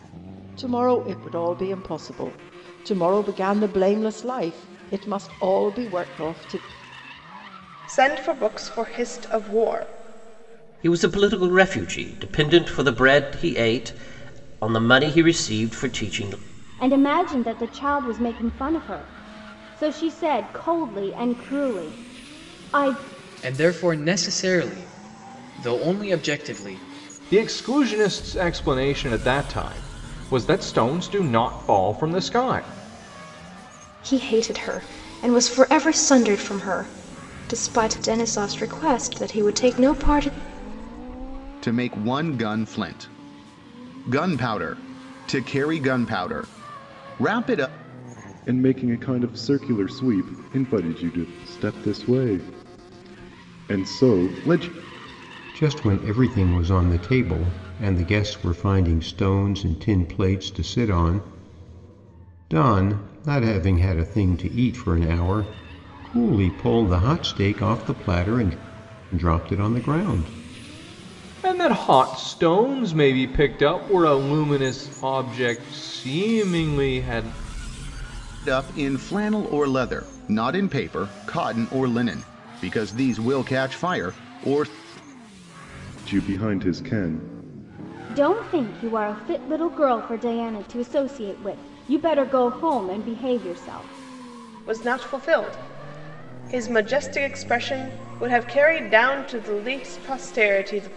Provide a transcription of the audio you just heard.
Tomorrow it would all be impossible. Tomorrow began the blameless life. It must all be worked off to... Send for books for Hist of War. He was a political refugee, dependent for the bread he ate on the money he received for teaching. And imagined that the child was making fun of her. So she said coldly and cruelly, And therefore necessarily, though only objectively. The exclusionists' explanation at that time was that stones do not fall from the sky. He hated her and was forever sundered from her, despite Denisov's request that he would take no part in... To make 1 gun flint. Gunpowder. To carry gunpowder. Wrap it up. And making a kind of circular sweep, invited you to step this way. And so, Just when everything was on the table, and the guests were finding stones and tin plates to sit on, Don, not having had a thing to eat for an hour, coolly pulled the hot steak off the platter and dropped it on the ground. And that hot stones may be picked up where a luminous object seemingly had... up in flannel or leather, not in paper, cotton, or linen, because these will catch fire, or... You behind his ken. Don't think you are a fit little girl for Diana to associate with. You better go home and behave yourself. Was not fulfilled. His majestic expression would have carried down to the least posterity the